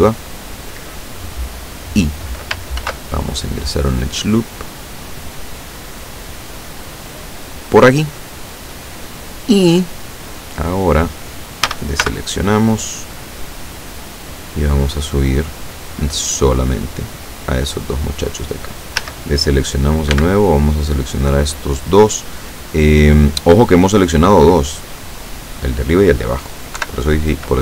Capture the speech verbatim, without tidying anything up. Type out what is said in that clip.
y vamos a ingresar un edge loop por aquí y ahora deseleccionamos y vamos a subir solamente a esos dos muchachos de acá. Deseleccionamos de nuevo, vamos a seleccionar a estos dos. Eh, ojo que hemos seleccionado dos, el de arriba y el de abajo, por eso dije, por